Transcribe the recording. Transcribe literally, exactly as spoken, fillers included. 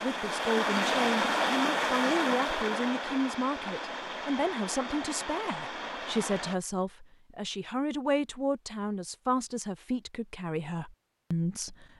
With this golden chain, you might buy all the apples in the king's market, and then have something to spare, she said to herself, as she hurried away toward town as fast as her feet could carry her.